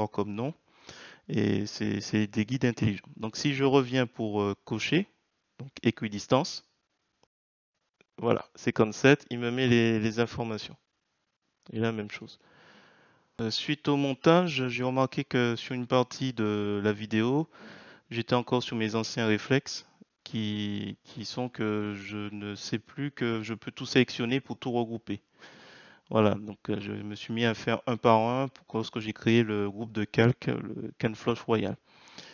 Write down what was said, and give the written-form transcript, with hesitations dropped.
comme nom. Et c'est des guides intelligents. Donc si je reviens pour cocher, donc équidistance, voilà, 57, il me met les informations. Et la même chose. Suite au montage, j'ai remarqué que sur une partie de la vidéo, j'étais encore sur mes anciens réflexes qui sont que je ne sais plus que je peux tout sélectionner pour tout regrouper. Voilà, donc je me suis mis à faire un par un lorsque j'ai créé le groupe de calque, le CanFlush Royal.